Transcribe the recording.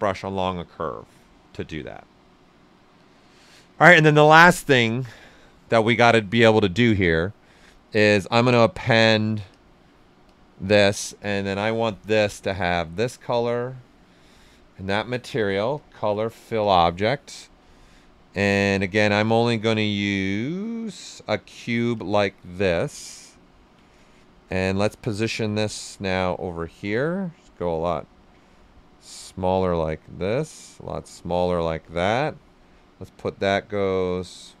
brush along a curve to do that. All right, and then the last thing that we got to be able to do here is I'm going to append this, and then I want this to have this color and that material, color fill object. And again, I'm only going to use a cube like this. And let's position this now over here. Let's go a lot smaller like this, a lot smaller like that. Let's put that goes